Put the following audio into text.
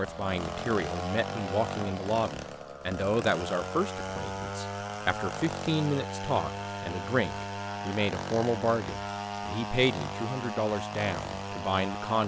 buying material met me walking in the lobby, and though that was our first acquaintance, after 15 minutes talk and a drink, we made a formal bargain, and he paid me $200 down to bind the contract.